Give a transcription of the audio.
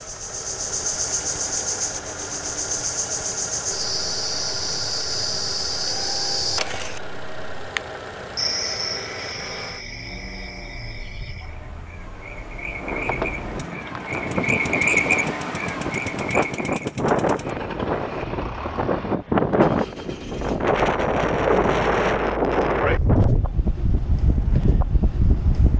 (no speech)